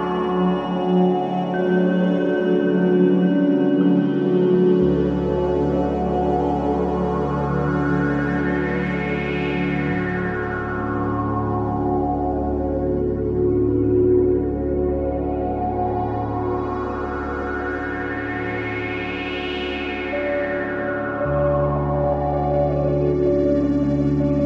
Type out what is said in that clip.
(no speech)